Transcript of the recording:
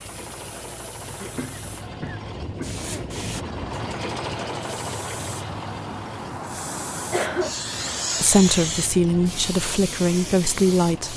The center of the ceiling shed a flickering, ghostly light.